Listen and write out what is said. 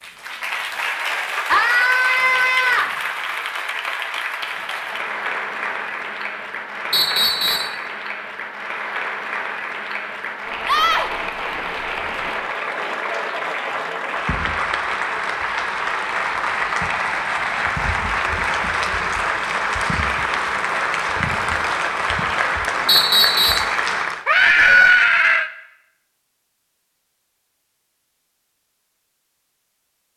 (no speech)